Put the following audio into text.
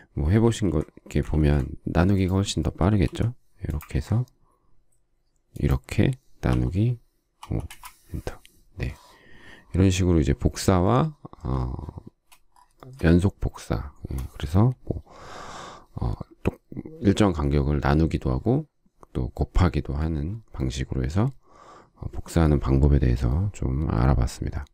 뭐 해보신 거 이렇게 보면 나누기가 훨씬 더 빠르겠죠. 이렇게 해서 이렇게 나누기 5 엔터. 네, 이런 식으로 이제 복사와 연속 복사. 그래서 뭐 또 일정 간격을 나누기도 하고 또 곱하기도 하는 방식으로 해서 복사하는 방법에 대해서 좀 알아봤습니다.